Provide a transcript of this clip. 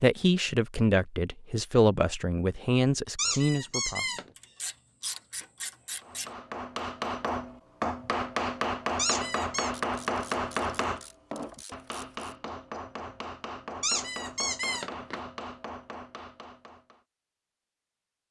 that he should have conducted his filibustering with hands as clean as were possible.